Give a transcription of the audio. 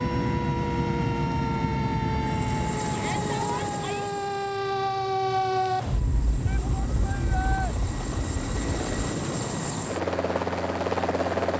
(no speech)